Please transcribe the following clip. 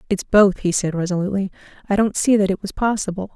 "It's both," he said resolutely. "I don't see that it was possible."